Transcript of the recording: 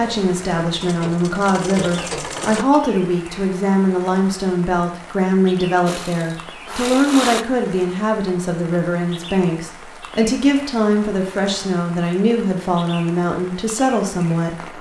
Hatching establishment on the McLeod River, I halted a week to examine the limestone belt grandly developed there, to learn what I could of the inhabitants of the river and its banks, and to give time for the fresh snow that I knew had fallen on the mountain to settle somewhat